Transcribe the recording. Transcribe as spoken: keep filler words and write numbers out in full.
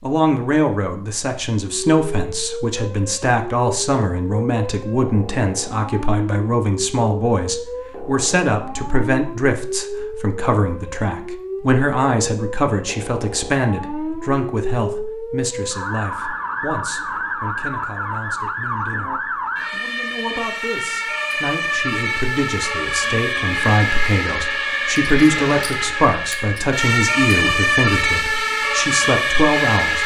Along the railroad, the sections of snow fence, which had been stacked all summer in romantic wooden tents occupied by roving small boys, were set up to prevent drifts from covering the track. When her eyes had recovered, she felt expanded, drunk with health, mistress of life. Once, when Kennicott announced at noon dinner, "What do you know about this?" Night, she ate prodigiously of steak and fried potatoes. She produced electric sparks by touching his ear with her fingertip. She slept twelve hours,